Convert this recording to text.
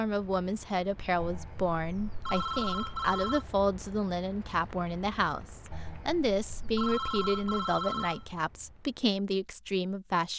of woman's head apparel was born, I think, out of the folds of the linen cap worn in the house, and this, being repeated in the velvet nightcaps, became the extreme of fashion.